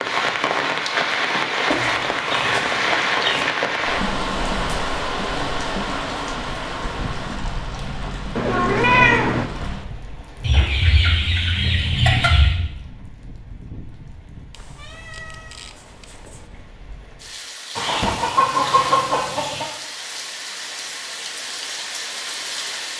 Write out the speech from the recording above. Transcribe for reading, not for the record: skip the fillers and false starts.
(no speech)